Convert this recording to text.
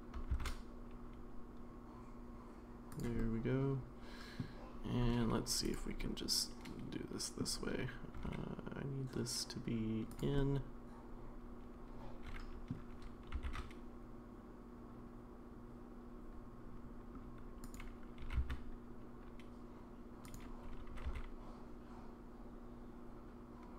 There we go. And let's see if we can just do this way. I need this to be in.